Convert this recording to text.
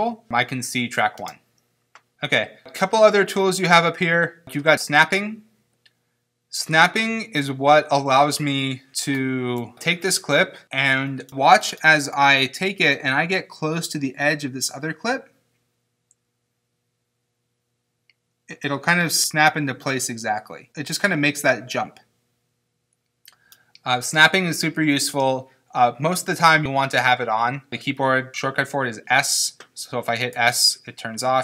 I can see track 1. Okay, a couple other tools you have up here. You've got snapping. Snapping is what allows me to take this clip and watch as I take it and I get close to the edge of this other clip. It'll kind of snap into place exactly. It just kind of makes that jump. Snapping is super useful. Most of the time you want to have it on. The keyboard shortcut for it is S, so if I hit S, it turns off.